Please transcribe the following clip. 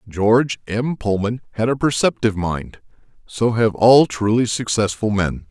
George M. Pullman had a perceptive mind. So have all truly successful men.